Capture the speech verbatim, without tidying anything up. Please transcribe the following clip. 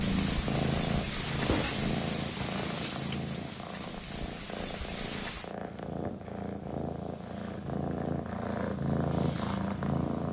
(no speech)